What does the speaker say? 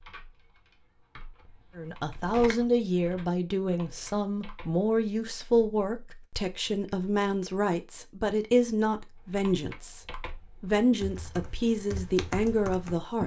Earn 1,000 a year by doing some more useful work. Protection of man's rights, but it is not vengeance. Vengeance appeases the anger of the heart.